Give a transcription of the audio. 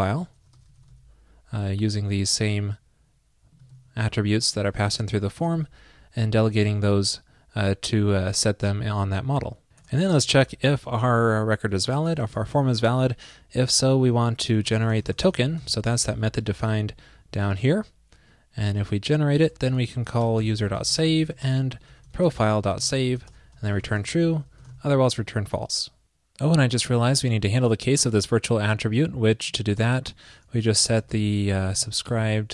file using these same attributes that are passed in through the form and delegating those to set them on that model. And then let's check if our record is valid, if our form is valid. If so, we want to generate the token. So that's that method defined down here. And if we generate it, then we can call user.save and profile.save and then return true, otherwise return false. Oh, and I just realized we need to handle the case of this virtual attribute, which to do that, we just set the subscribed